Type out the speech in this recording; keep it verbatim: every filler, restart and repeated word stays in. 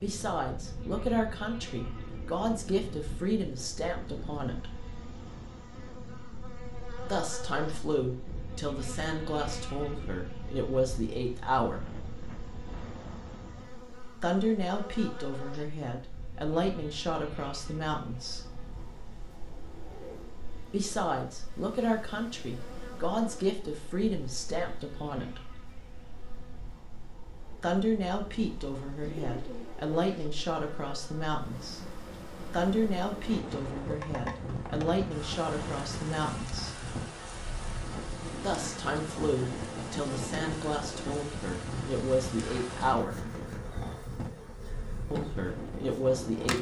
Besides, look at our country. God's gift of freedom is stamped upon it. Thus time flew, till the sandglass told her it was the eighth hour. Thunder now peeped over her head, and lightning shot across the mountains. Besides, look at our country. God's gift of freedom is stamped upon it. Thunder now peeped over her head, and lightning shot across the mountains. Thunder now peeped over her head, and lightning shot across the mountains. Thus time flew, till the sandglass told her it was the eighth hour. Told her it was the eighth